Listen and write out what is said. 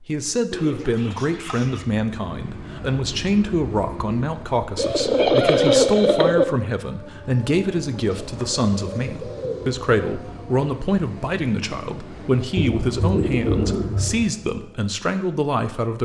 He is said to have been a great friend of mankind, and was chained to a rock on Mount Caucasus because he stole fire from heaven and gave it as a gift to the sons of man. His cradle were on the point of biting the child when he, with his own hands, seized them and strangled the life out of their